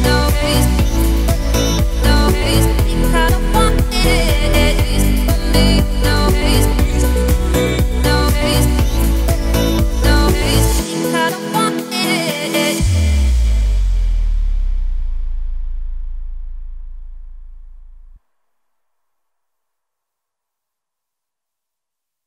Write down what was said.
(no speech)